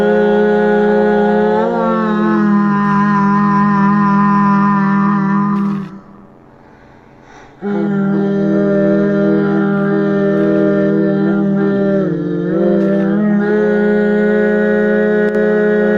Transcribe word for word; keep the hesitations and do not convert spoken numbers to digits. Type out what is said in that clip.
(no speech)